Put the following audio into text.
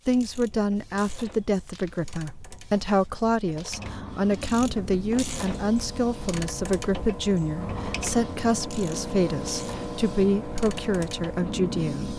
things were done after the death of Agrippa, and how Claudius, on account of the youth and unskillfulness of Agrippa Jr., sent Cuspius Fadus to be procurator of Judea.